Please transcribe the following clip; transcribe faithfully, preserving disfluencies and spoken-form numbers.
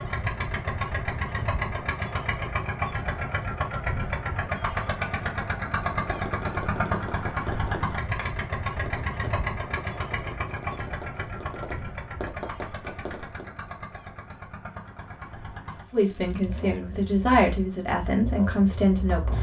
always been consumed with a desire to visit Athens and Constantinople.